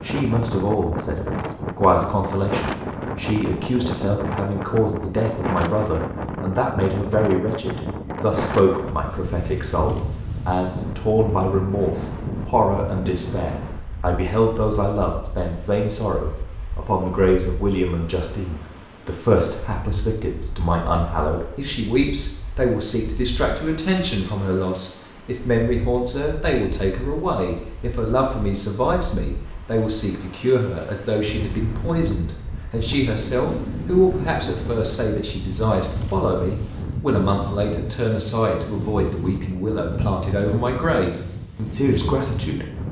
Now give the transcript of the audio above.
She most of all, said Ernest, requires consolation. She accused herself of having caused the death of my brother, and that made her very wretched. Thus spoke my prophetic soul, as, torn by remorse, horror, and despair, I beheld those I loved spend vain sorrow upon the graves of William and Justine, the first hapless victims to my unhallowed. If she weeps, they will seek to distract her attention from her loss. If memory haunts her, they will take her away. If her love for me survives me, they will seek to cure her as though she had been poisoned. And she herself, who will perhaps at first say that she desires to follow me, will a month later turn aside to avoid the weeping willow planted over my grave. In serious gratitude,